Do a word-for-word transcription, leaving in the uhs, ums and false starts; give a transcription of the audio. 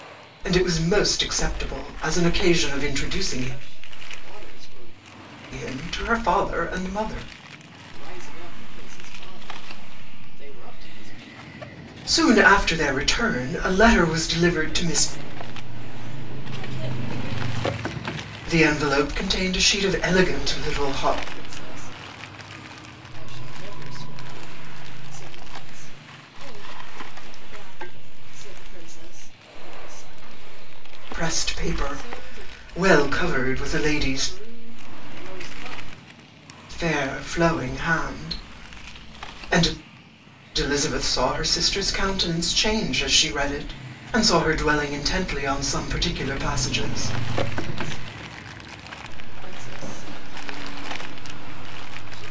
and it was most acceptable as an occasion of introducing him to her father and mother. Soon after their return, a letter was delivered to Miss. The envelope contained a sheet of elegant little hot pressed paper, well covered with a lady's fair, flowing hand. And Elizabeth saw her sister's countenance change as she read it, and saw her dwelling intently on some particular passages.